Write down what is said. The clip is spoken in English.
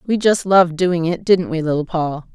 We just loved doing it, didn't we, little Paul?